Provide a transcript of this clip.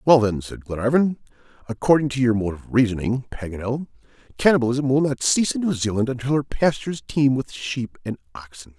"Well then," said Glenarvan, "according to your mode of reasoning, Paganel, cannibalism will not cease in New Zealand until her pastures teem with sheep and oxen."